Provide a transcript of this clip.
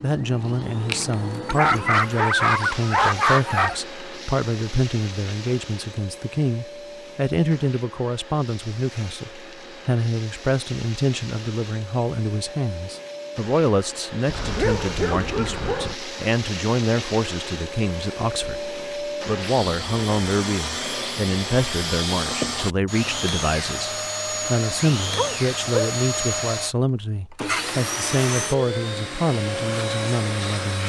That gentleman and his son partly found jealous of entertainment Lord Fairfax, partly repenting of their engagements against the king, had entered into a correspondence with Newcastle, and had expressed an intention of delivering Hull into his hands. The Royalists next attempted to march eastwards, and to join their forces to the king's at Oxford, but Waller hung on their rear, and infested their march till they reached the Devizes. An assembly, which, though it meets with like solemnity, has the same authority as a parliament in raising money and levying